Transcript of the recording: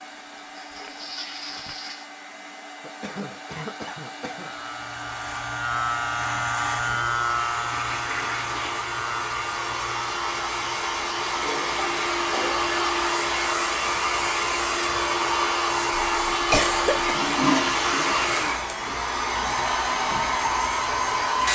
(no speech)